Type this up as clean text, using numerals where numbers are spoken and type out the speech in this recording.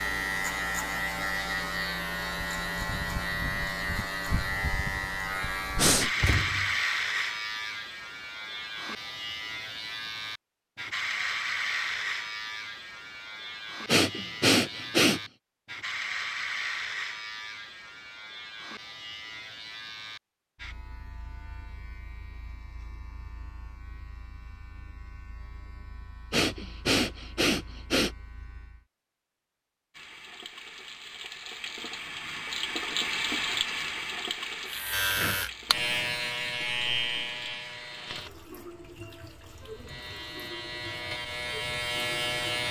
(no speech)